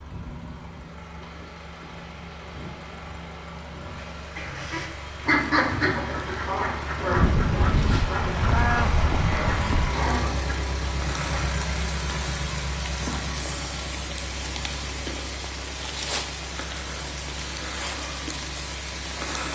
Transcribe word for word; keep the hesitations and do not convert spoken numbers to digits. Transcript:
(no speech)